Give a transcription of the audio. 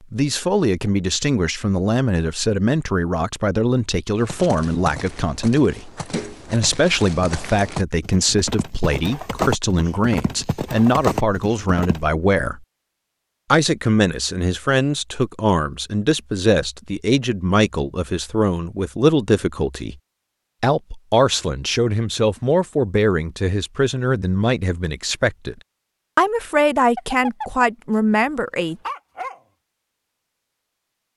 These folia can be distinguished from the laminate of sedimentary rocks by their lenticular form and lack of continuity, and especially by the fact that they consist of platy, crystalline grains, and not of particles rounded by wear. Isaac Comnenus and his friends took arms and dispossessed the aged Michael of his throne with little difficulty. Alp Arslan showed himself more forbearing to his prisoner than might have been expected. I'm afraid I can't quite remember it.